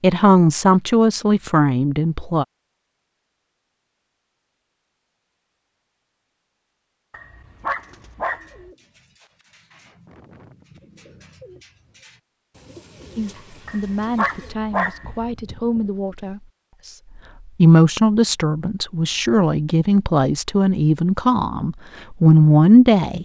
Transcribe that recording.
It hung sumptuously framed in plush. And the man of the time was quite at home in the water. Emotional disturbance was surely giving place to an even calm when one day